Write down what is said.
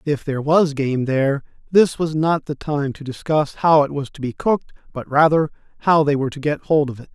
If there was game there, this was not the time to discuss how it was to be cooked, but rather how they were to get hold of it.